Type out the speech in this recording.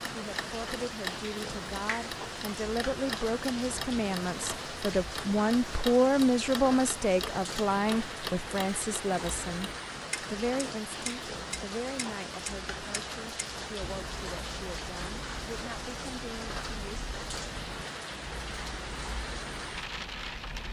who had forfeited her duty to God and deliberately broken his commandments for the one poor, miserable mistake of flying with Francis Levison. The very instant, the very night of her departure, she awoke to what she had done. Would not be convenient to you.